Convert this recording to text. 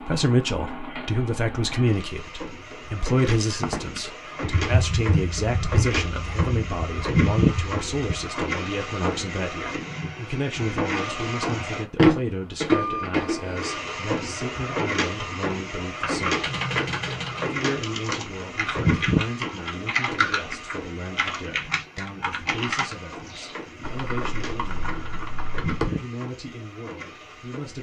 Professor Mitchell, to whom the fact was communicated, employed his assistants to ascertain the exact position of the heavenly bodies belonging to our solar system on the equinox of that year. In connection with all this, we must not forget that Plato described Atlantis as that sacred island lying beneath the sun. Everywhere in the ancient world we find the lands of men looking to the west for the land of the dead, down as the basis of ethics, the elevation of humanity in the world. We must